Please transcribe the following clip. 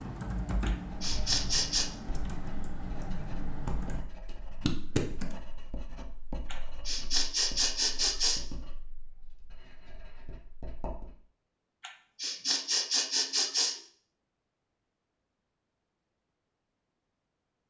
(no speech)